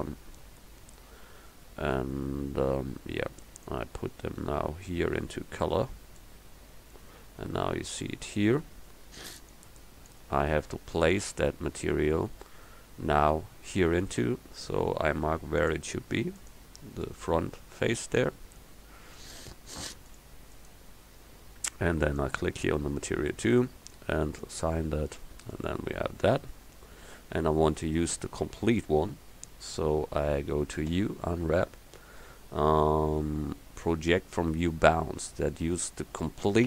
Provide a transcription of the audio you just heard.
And yeah, I put them now here into color, and now you see it here. I have to place that material now here into, so I mark where it should be, the front face there, and then I click here on the material 2 and assign that, and then we have that. And I want to use the complete one, so I go to view, unwrap, project from view bounds, that use the complete